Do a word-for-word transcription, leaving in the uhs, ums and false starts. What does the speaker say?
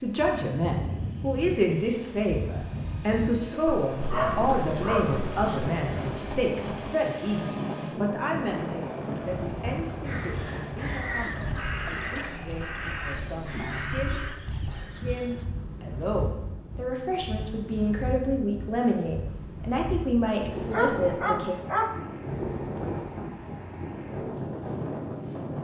to judge a man who is in disfavor and to throw all the blame of other man's mistakes is very easy. But I maintain that if anything good has been accomplished in this way, it was done by him, him alone. The refreshments would be incredibly weak lemonade, and I think we might solicit the cake.